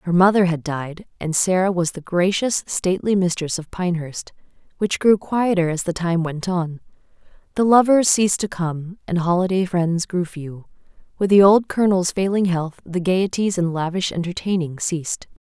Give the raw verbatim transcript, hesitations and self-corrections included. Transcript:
Her mother had died, and Sarah was the gracious, stately mistress of Pinehurst, which grew quieter as the time went on. The lovers ceased to come, and holiday friends grew few. With the old colonel's failing health, the gaieties and lavish entertaining ceased.